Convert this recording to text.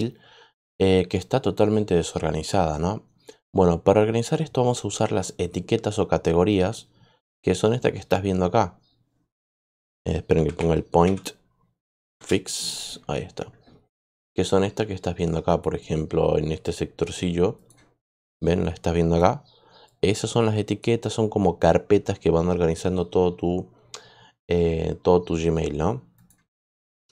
que está totalmente desorganizada, ¿no? Bueno, para organizar esto vamos a usar las etiquetas o categorías, que son estas que estás viendo acá. Esperen que ponga el point fix, ahí está. Que son estas que estás viendo acá, por ejemplo, en este sectorcillo. ¿Ven? La estás viendo acá. Esas son las etiquetas, son como carpetas que van organizando todo tu Gmail, ¿no?